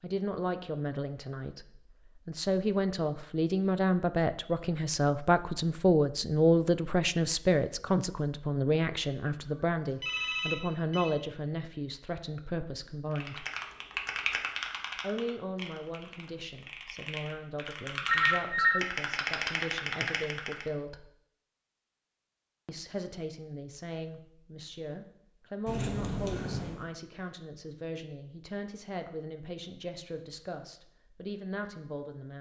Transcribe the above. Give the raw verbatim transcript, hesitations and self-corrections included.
I did not like your meddling tonight." And so he went off, leaving Madame Babette rocking herself backwards and forwards in all the depression of spirits consequent upon the reaction after the brandy, and upon her knowledge of her nephew's threatened purpose combined. "Only on my one condition," said Morin doggedly, and Jacques was hopeless of that condition ever being fulfilled. Hesitatingly saying, "Monsieur," Clement did not hold the same icy countenance as Virginie. He turned his head with an impatient gesture of disgust, but even that emboldened the man.